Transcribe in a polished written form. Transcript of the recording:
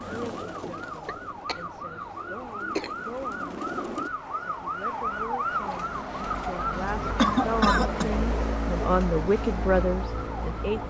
on the wicked brothers and ate